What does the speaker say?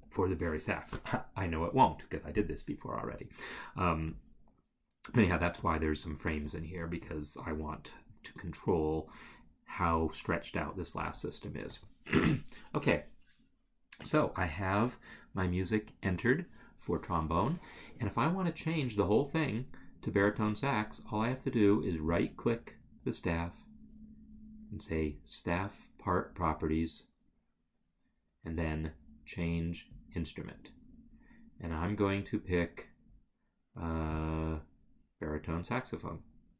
for the bari sax. I know it won't, because I did this before already. Anyhow, that's why there's some frames in here, because I want to control how stretched out this last system is. Okay, so I have my music entered for trombone, and if I want to change the whole thing to baritone sax, all I have to do is right-click the staff and say Staff Part Properties, and then Change Instrument. And I'm going to pick baritone saxophone.